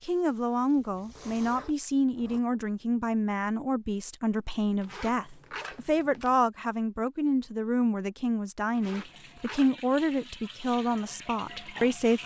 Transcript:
King of Loango may not be seen eating or drinking by man or beast under pain of death. A favorite dog having broken into the room where the king was dining, the king ordered it to be killed on the spot. Very safe